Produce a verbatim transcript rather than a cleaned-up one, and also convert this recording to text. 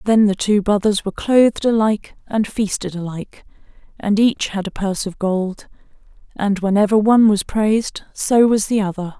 Then the two brothers were clothed alike and feasted alike, and each had a purse of gold. And whenever one was praised, so was the other.